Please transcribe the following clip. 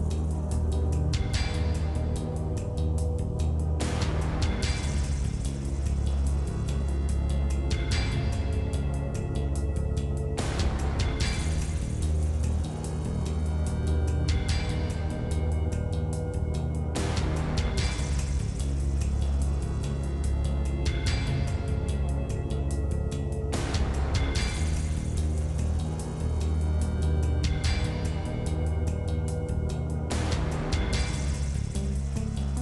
(no speech)